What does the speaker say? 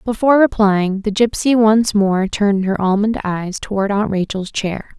Before replying, the gypsy once more turned her almond eyes toward Aunt Rachel's chair.